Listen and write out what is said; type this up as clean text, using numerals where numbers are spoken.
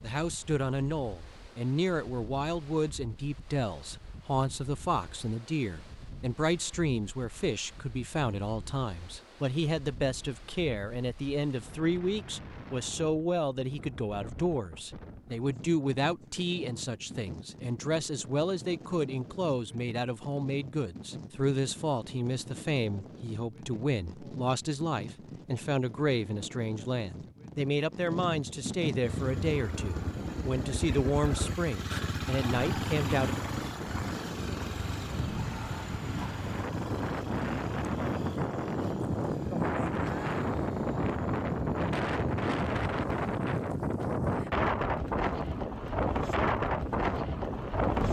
The house stood on a knoll, and near it were wild woods and deep dells, haunts of the fox and the deer, and bright streams where fish could be found at all times. But he had the best of care, and at the end of 3 weeks was so well that he could go out of doors. They would do without tea and such things, and dress as well as they could in clothes made out of homemade goods. Through this fault he missed the fame he hoped to win, lost his life, and found a grave in a strange land. They made up their minds to stay there for a day or two, went to see the warm springs, and at night camped out.